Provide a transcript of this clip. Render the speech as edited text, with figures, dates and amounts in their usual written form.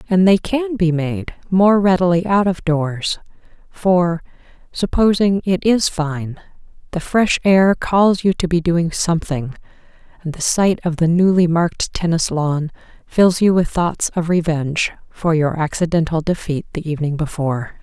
and they can be made more readily out of doors. For, supposing it is fine, the fresh air calls you to be doing something, and the sight of the newly marked tennis lawn fills you with thoughts of revenge for your accidental defeat the evening before.